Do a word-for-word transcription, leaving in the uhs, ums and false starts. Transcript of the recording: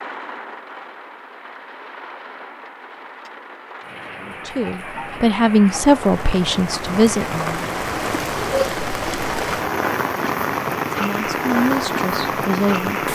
Two, but having several patients to visit on. The master and mistress was over.